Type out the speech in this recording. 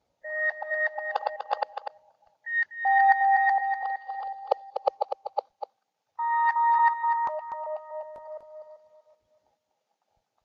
(no speech)